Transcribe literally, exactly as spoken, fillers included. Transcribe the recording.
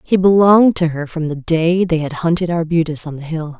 He belonged to her from the day they had hunted arbutus on the hill.